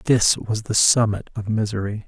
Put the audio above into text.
This was the summit of misery.